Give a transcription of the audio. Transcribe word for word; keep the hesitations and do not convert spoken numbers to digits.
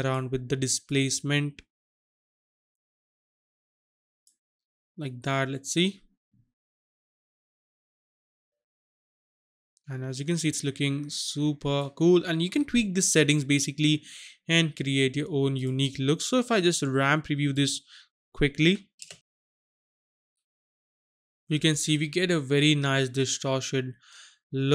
around with the displacement like that. Let's see. And as you can see, it's looking super cool, and you can tweak the settings basically and create your own unique look. So if I just RAM preview this quickly, you can see we get a very nice distortion look.